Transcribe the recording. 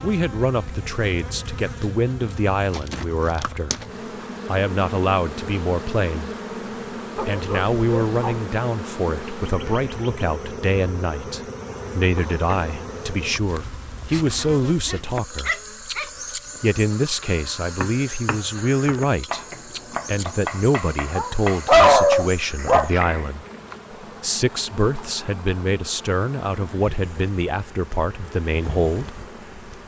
We had run up the trades to get the wind of the island we were after. I am not allowed to be more plain. And now we were running down for it with a bright lookout day and night. Neither did I, to be sure. He was so loose a talker. Yet in this case I believe he was really right, and that nobody had told the situation of the island. 6 berths had been made astern out of what had been the after part of the main hold.